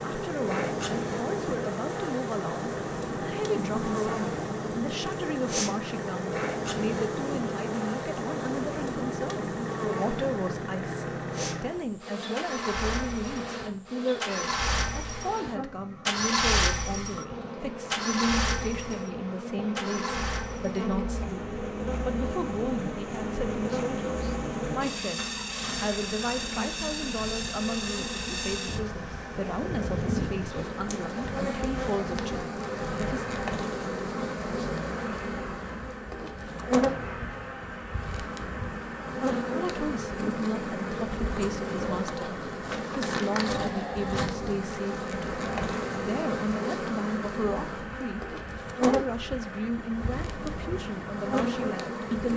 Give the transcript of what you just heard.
After a while, when thoughts were about to move along, a heavy drum rolling and the shuddering of the marshy ground made the two in hiding look at one another in concern. The water was icy, telling, as well as the trailing leaves and cooler air, that fall had come and winter was on the way. Fix remained stationary in the same place, but did not speak. But before going, he said to the soldiers, "My friends, I will divide $5,000 among you if you pay the prisoner." The roundness of his face was underlined by three folds of chin. His all at once looking up at the thoughtful face of his master, Chris longed to be able to stay safe there. There, on the left bank of a rock creek, tall rushes grew in grand profusion on the marshy land.